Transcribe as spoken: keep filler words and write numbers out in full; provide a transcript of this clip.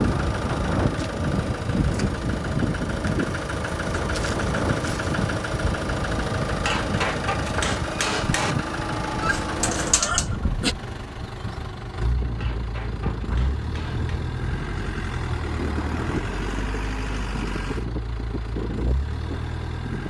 (no speech)